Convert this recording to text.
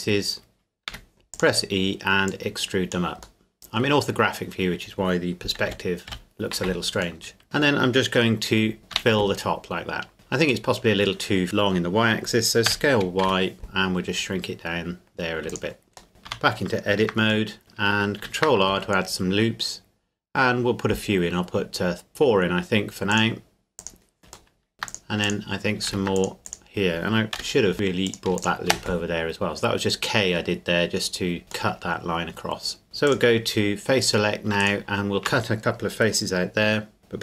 press E and extrude them up. I'm in orthographic view, which is why the perspective looks a little strange. And then I'm just going to fill the top like that. I think it's possibly a little too long in the Y-axis, so scale Y, and we'll just shrink it down there a little bit. Back into edit mode and Control R to add some loops, and we'll put a few in. I'll put 4 in, I think, for now. And then I think some more here, and I should have really brought that loop over there as well. So that was just K I did there just to cut that line across. So we'll go to face select now, and we'll cut a couple of faces out there, but